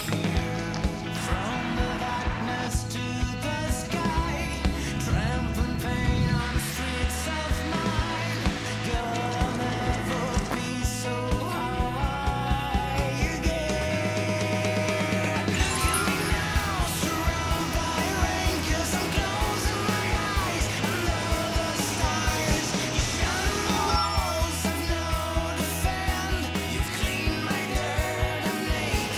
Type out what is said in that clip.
(no speech)